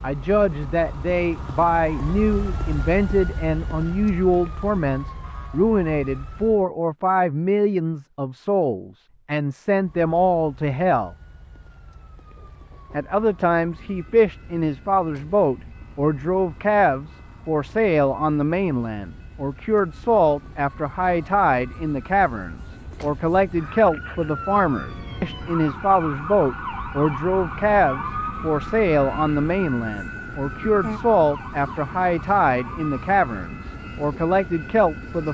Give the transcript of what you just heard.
I judge that they, by new, invented, and unusual torments, ruinated 4 or 5 millions of souls, and sent them all to hell. At other times he fished in his father's boat, or drove calves for sale on the mainland, or cured salt after high tide in the caverns, or collected kelp for the farmers, fished in his father's boat, or drove calves for sale on the mainland, or cured salt after high tide in the caverns, or collected kelp for the